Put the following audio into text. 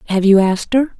Have you asked her?